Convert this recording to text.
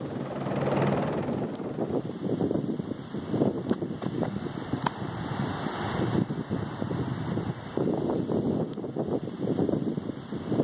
(no speech)